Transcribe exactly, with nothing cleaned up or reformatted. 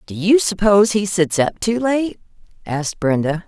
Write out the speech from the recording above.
"Do you suppose he sits up too late?" asked Brenda.